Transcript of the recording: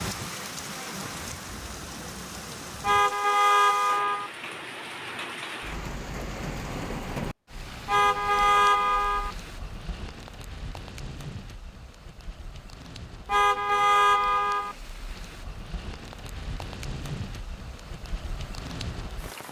(no speech)